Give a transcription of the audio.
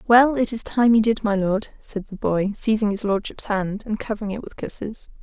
"Well, it is time you did, my lord," said the boy, seizing his lordship's hand and covering it with kisses.